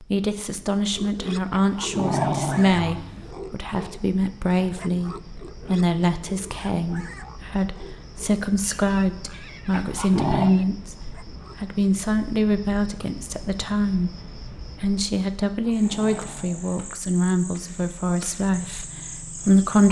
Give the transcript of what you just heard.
Edith's astonishment and her Aunt Shaw's dismay would have to be met bravely, and their letters came, had circumscribed Margaret's independence, had been silently rebelled against at the time, and she had doubly enjoyed the free walks and rambles of her forest life, from the